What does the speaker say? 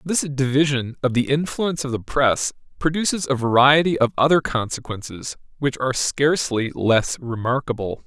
This division of the influence of the press produces a variety of other consequences which are scarcely less remarkable.